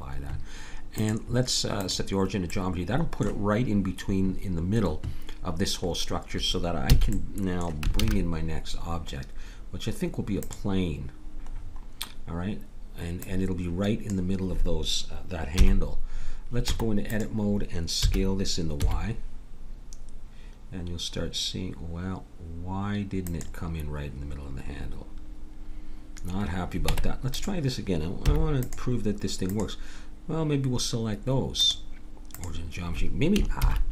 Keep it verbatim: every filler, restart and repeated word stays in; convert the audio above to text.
by that. And let's uh, set the origin of geometry. That'll put it right in between, in the middle of this whole structure, so that I can now bring in my next object, which I think will be a plane. All right, and and it'll be right in the middle of those uh, that handle. Let's go into edit mode and scale this in the Y, and you'll start seeing, well, why didn't it come in right in the middle of the handle? Not happy about that. Let's try this again. I, I want to prove that this thing works. Well, maybe we'll select those origin geometry. Maybe ah.